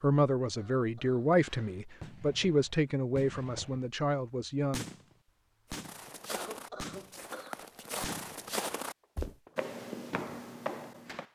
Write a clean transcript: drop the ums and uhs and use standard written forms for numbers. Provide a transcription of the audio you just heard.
Her mother was a very dear wife to me, but she was taken away from us when the child was young.